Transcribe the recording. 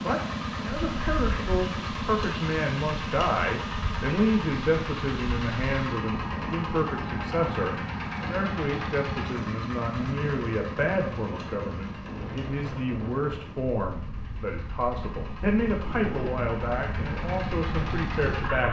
But as a perishable, perfect man must die, and leave his despotism in the hands of an imperfect successor, America's despotism is not merely a bad form of government, it is the worst form that is possible. Ed made a pipe a while back, and also some pretty fair tobacco.